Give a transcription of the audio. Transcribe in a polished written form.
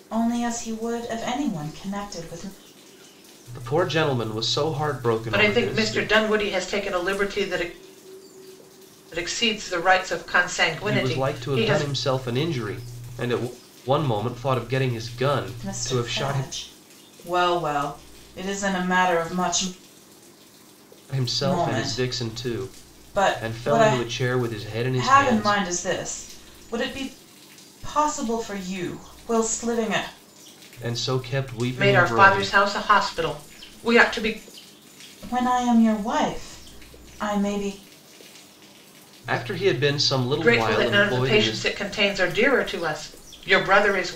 only as he would of anyone connected with him. The poor gentleman was so heartbroken. But I think Mr. Dunwoody has taken a liberty that exceeds the rights of consanguinity. He was like to have done himself an injury, and at one moment thought of getting his gun to have shot him. Well, it isn't a matter of much himself moment. And his Vixen too, and fell into a chair with his head in his hands. What I have in mind is this: would it be possible for you, whilst living at... And so kept weeping. Made our father's house a hospital. We ought to be... When I am your wife, I may be... After he had been some little while employed... Grateful that none of the patients it contains are dearer to us. Your brother is